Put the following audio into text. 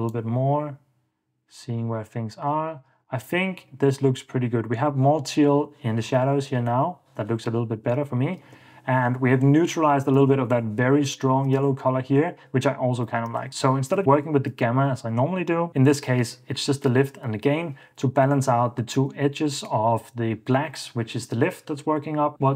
a little bit more, seeing where things are. I think this looks pretty good. We have more teal in the shadows here now. That looks a little bit better for me. And we have neutralized a little bit of that very strong yellow color here, which I also kind of like. So instead of working with the gamma as I normally do, in this case, it's just the lift and the gain to balance out the two edges of the blacks, which is the lift that's working up. Well,